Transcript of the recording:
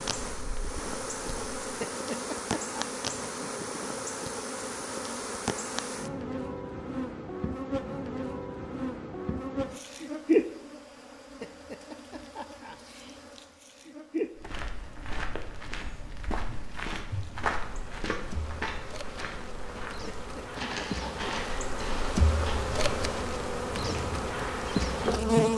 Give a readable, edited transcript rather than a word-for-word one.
(no speech)